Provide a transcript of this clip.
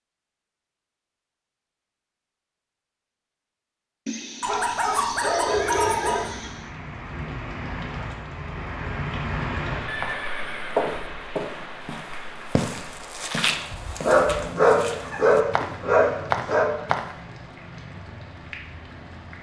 (no speech)